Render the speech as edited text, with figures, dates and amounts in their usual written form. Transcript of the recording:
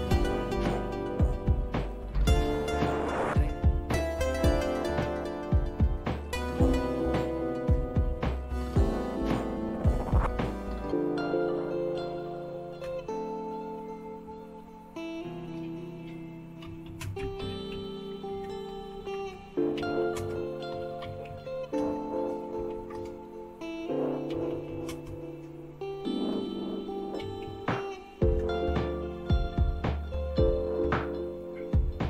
(no speech)